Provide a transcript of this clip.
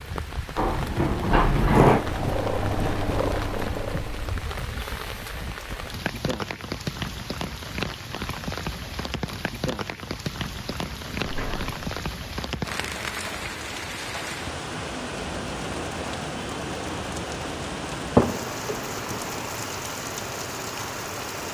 (no speech)